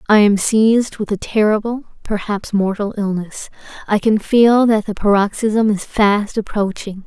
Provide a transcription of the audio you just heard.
I am seized with a terrible, perhaps mortal illness. I can feel that the paroxysm is fast approaching.